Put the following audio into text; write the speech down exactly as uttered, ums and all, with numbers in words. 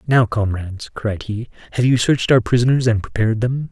"Now, comrades," cried he, "have you searched our prisoners and prepared them?"